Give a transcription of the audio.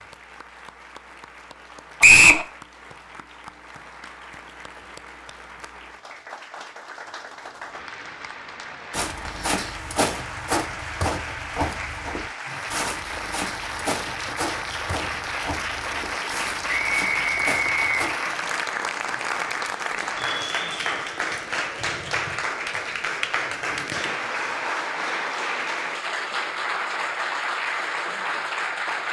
(no speech)